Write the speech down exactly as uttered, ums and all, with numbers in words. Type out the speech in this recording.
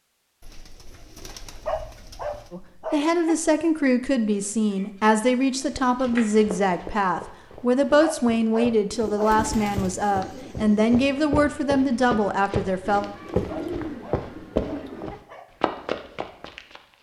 The head of the second crew could be seen as they reached the top of the zigzag path, where the boatswain waited till the last man was up, and then gave the word for them to double after their fellow.